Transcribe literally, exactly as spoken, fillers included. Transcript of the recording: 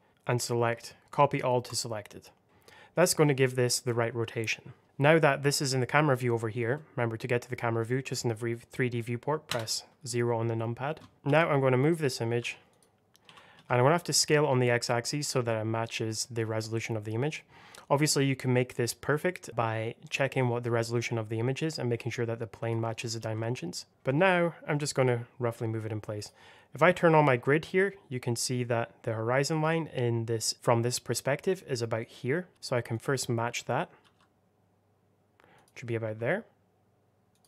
and select copy all to selected. That's going to give this the right rotation. Now that this is in the camera view over here, remember to get to the camera view, just in the three D viewport, press zero on the numpad. Now I'm going to move this image, and I'm going to have to scale on the x-axis so that it matches the resolution of the image. Obviously, you can make this perfect by checking what the resolution of the image is and making sure that the plane matches the dimensions. But now I'm just going to roughly move it in place. If I turn on my grid here, you can see that the horizon line in this from this perspective is about here. So I can first match that, which should be about there.